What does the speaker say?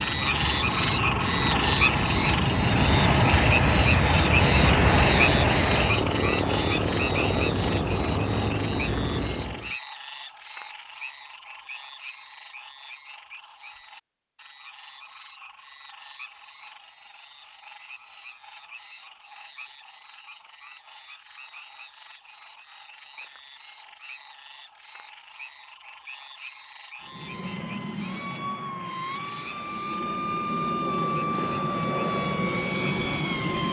(no speech)